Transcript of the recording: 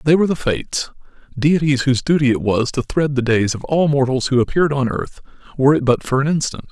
They were the Fates, deities whose duty it was to thread the days of all mortals who appeared on earth, were it but for an instant.